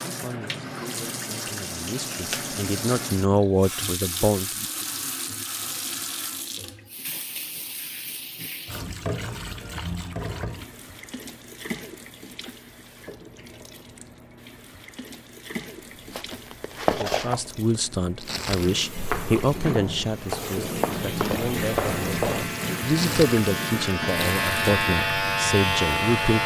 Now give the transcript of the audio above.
One was something of a mystery and did not know what was the bond. The trust will stand, I wish. He opened and shut his fist, but he went back on the door. Visited in the kitchen for our fortnight, said Jane, weeping